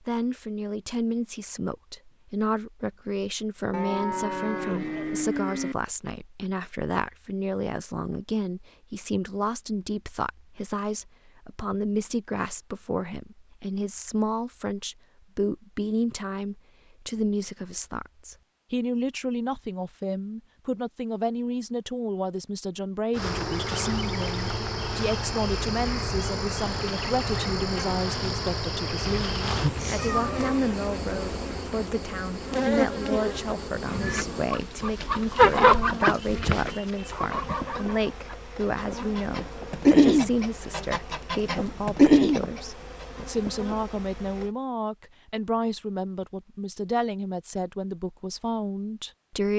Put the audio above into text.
Then for nearly 10 minutes he smoked, an odd recreation for a man suffering from the cigars of last night; and after that, for nearly as long again, he seemed lost in deep thought, his eyes upon the misty grass before him, and his small French boot beating time to the music of his thoughts. He knew literally nothing of him, could not think of any reason at all why this Mr. John Braden should wish to see him. The ex nodded to Menzies, and with something of gratitude in his eyes the inspector took his leave. As he walked down the Mill Road toward the town, he met Lord Chelford on his way to make inquiry about Rachel at Redman's Farm, and Lake, who, as we know, had just seen his sister, gave him all particulars. Simpson Harker made no remark, and Bryce remembered what Mr. Dellingham had said when the book was found.